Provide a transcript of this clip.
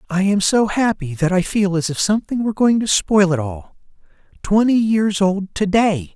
I am so happy that I feel as if something were going to spoil it all. 20 years old today.